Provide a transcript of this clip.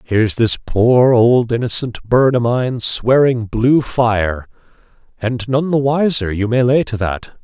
Here's this poor old innocent bird of mine swearing blue fire, and none the wiser, you may lay to that.